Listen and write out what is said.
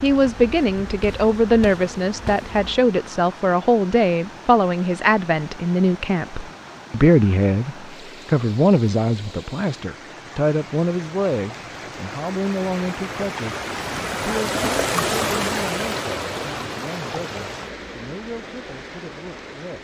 He was beginning to get over the nervousness that had showed itself for a whole day following his advent in the new camp. The beard he had covered one of his eyes with a plaster, tied up one of his legs, and hobbling along into crutches. No real cripple could have looked less